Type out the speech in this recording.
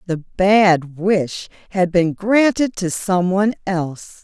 The bad wish had been granted to someone else.